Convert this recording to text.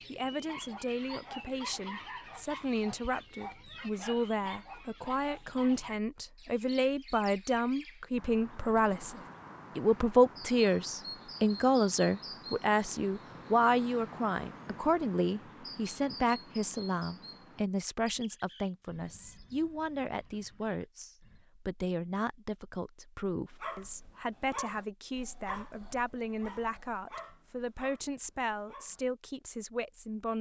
The evidence of daily occupation, suddenly interrupted, was all there, a quiet content overlaid by a dumb, creeping paralysis. It will provoke tears, and Gulizar would ask you why you are crying. Accordingly, he sent back his salam and expressions of thankfulness. You wonder at these words, but they are not difficult to prove. Had better have accused them of dabbling in the black art, for the potent spell still keeps his wits in bondage.